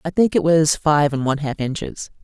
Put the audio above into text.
I think it was 5 1/2 inches.